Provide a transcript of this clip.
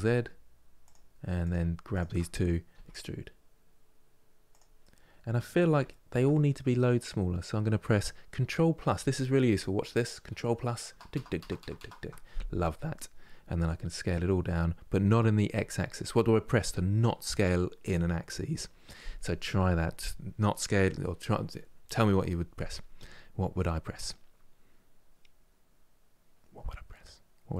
Z, and then grab these two, extrude. And I feel like they all need to be loads smaller, so I'm going to press Control plus. This is really useful. Watch this, Control plus, dig, dig, dig, dig, dig, dig. Love that. And then I can scale it all down, but not in the X-axis. What do I press to not scale in an axis? So try that, not scale, or tell me what you would press. What would I press? What would I press? What